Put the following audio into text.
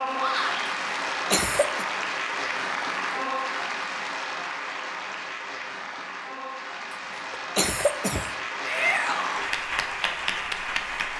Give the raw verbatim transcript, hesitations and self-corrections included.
(no speech)